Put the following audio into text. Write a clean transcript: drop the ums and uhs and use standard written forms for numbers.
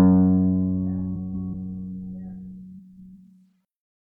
(no speech)